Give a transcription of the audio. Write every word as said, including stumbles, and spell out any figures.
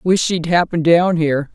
Wish she'd happen down here.